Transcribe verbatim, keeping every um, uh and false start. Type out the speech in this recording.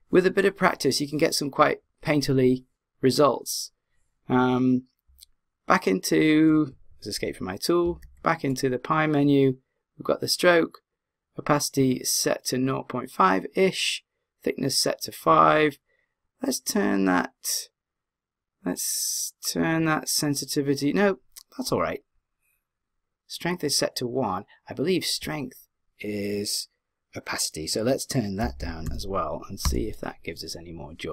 with a bit of practice, you can get some quite painterly results. Um, back into, let's escape from my tool, back into the Pi menu, we've got the stroke, opacity set to zero point five-ish, thickness set to five. Let's turn that, let's turn that sensitivity, no, that's all right. Strength is set to one. I believe strength is opacity, so let's turn that down as well and see if that gives us any more joy.